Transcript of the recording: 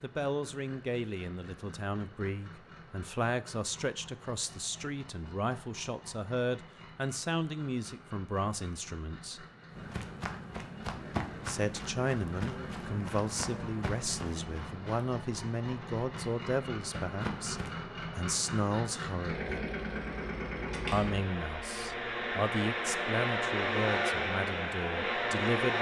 The bells ring gaily in the little town of Brieg, and flags are stretched across the street, and rifle shots are heard, and sounding music from brass instruments. Said Chinaman convulsively wrestles with one of his many gods or devils, perhaps, and snarls horribly. Arming Mouse are the explanatory words of Madame Dor, delivered